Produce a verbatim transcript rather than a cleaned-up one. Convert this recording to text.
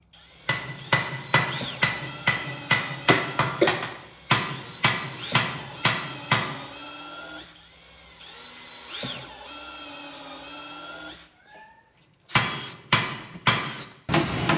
(no speech)